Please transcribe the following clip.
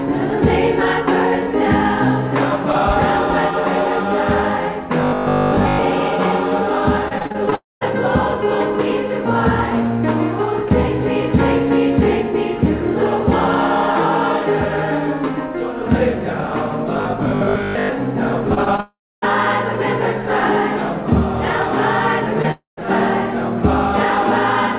(no speech)